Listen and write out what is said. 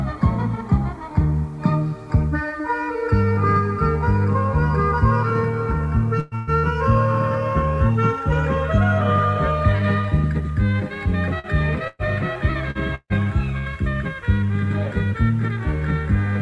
(no speech)